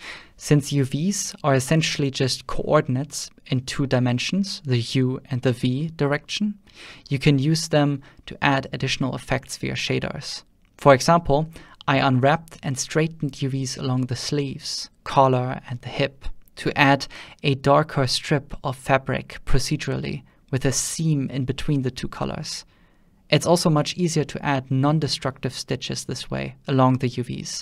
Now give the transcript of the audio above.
Since UVs are essentially just coordinates in 2 dimensions, the U and the V direction, you can use them to add additional effects via shaders. For example, I unwrapped and straightened UVs along the sleeves, collar and the hip to add a darker strip of fabric procedurally with a seam in between the 2 colors. It's also much easier to add non-destructive stitches this way along the UVs.